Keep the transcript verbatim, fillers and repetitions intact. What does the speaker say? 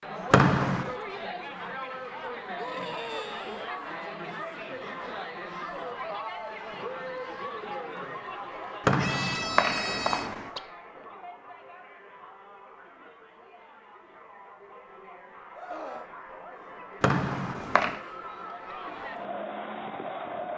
(no speech)